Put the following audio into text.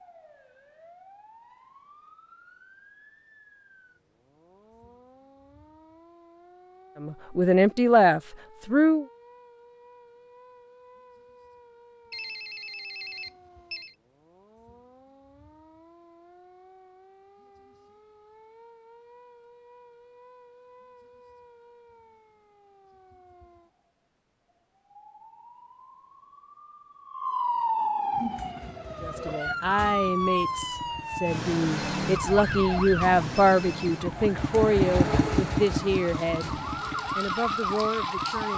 With an empty laugh, through "Aye, mates," said he, "it's lucky you have barbecue to think for you with this here head." And above the roar of the churning